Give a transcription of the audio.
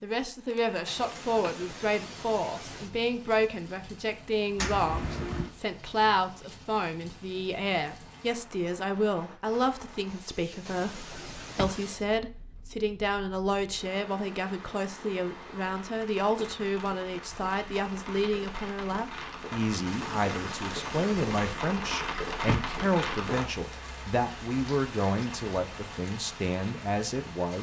The rest of the river shot forward with greater force, and being broken by projecting rocks sent clouds of foam into the air. "Yes, dears, I will. I love to think and speak of her," Elsie said, sitting down in a low chair while they gathered closely around her, the older two one on each side, the others leaning upon her lap. Easy either to explain in my French and Carol's provincial that we were going to let the thing stand as it was,